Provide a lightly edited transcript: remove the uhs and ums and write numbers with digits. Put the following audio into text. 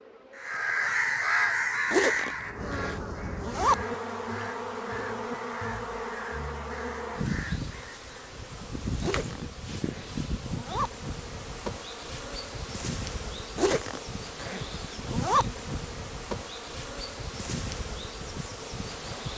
(no speech)